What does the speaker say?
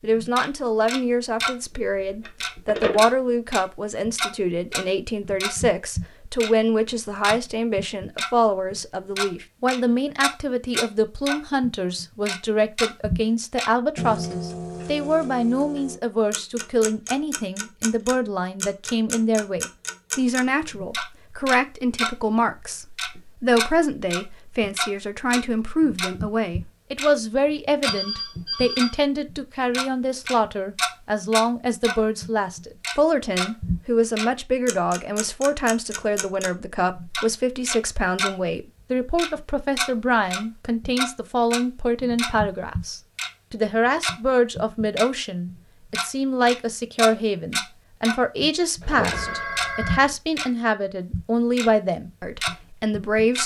but it was not until 11 years after this period that the Waterloo Cup was instituted in 1836, to win which is the highest ambition of followers of the leaf. While the main activity of the plume hunters was directed against the albatrosses, they were by no means averse to killing anything in the bird line that came in their way. These are natural, correct, and typical marks, though present-day fanciers are trying to improve them away. It was very evident they intended to carry on their slaughter as long as the birds lasted. Fullerton, who was a much bigger dog and was 4 times declared the winner of the cup, was 56 pounds in weight. The report of Professor Bryan contains the following pertinent paragraphs. To the harassed birds of mid-ocean, it seemed like a secure haven, and for ages past it has been inhabited only by them, and the brave